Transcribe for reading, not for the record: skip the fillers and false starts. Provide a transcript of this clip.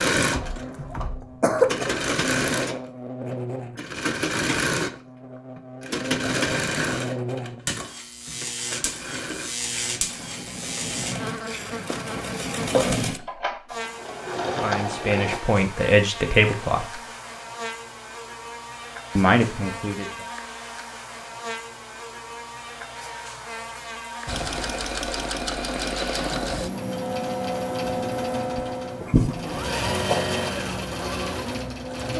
Fine Spanish point that edged the tablecloth. Might have concluded that.